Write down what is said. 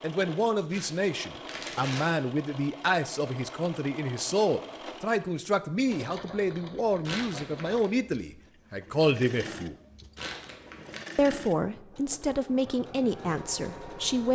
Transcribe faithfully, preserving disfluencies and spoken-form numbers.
And when one of this nation, a man with the eyes of his country in his soul, tried to instruct me how to play the war music of my own Italy, I called him a fool. Therefore, instead of making any answer, she went